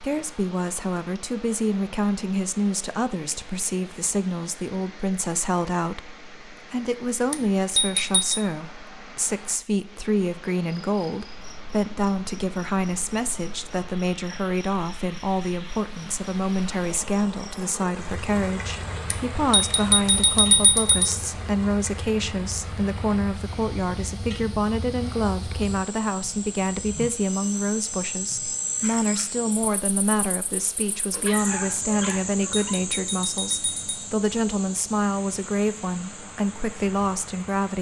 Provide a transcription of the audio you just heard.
Scaresby was, however, too busy in recounting his news to others to perceive the signals the old princess held out, and it was only as her chasseur, 6 feet 3 of green and gold, bent down to give Her Highness' message that the Major hurried off in all the importance of a momentary scandal to the side of her carriage. He paused behind a clump of locusts and rose acacias in the corner of the courtyard as a figure bonneted and gloved came out of the house and began to be busy among the rose bushes. The manner still more than the matter of this speech was beyond the withstanding of any good-natured muscles, though the gentleman's smile was a grave one, and quickly lost in gravity.